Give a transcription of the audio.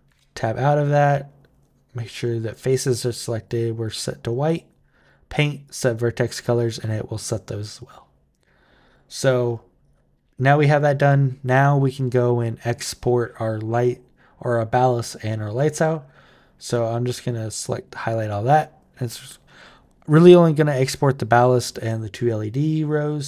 Tab out of that. Make sure that faces are selected. We're set to white. Paint, set vertex colors, and it will set those as well. So now we have that done. Now we can go and export our light or our ballast and our lights out. So I'm just going to highlight all that. It's really only going to export the ballast and the 2 LED rows.